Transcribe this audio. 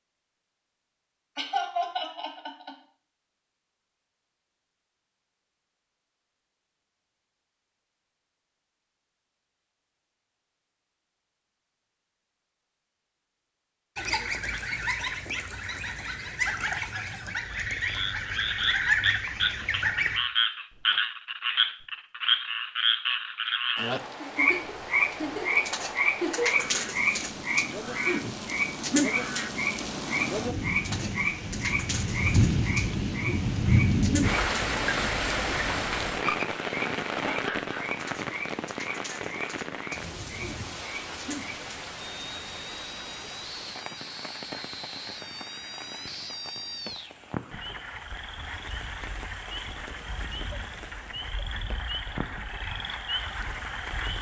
What?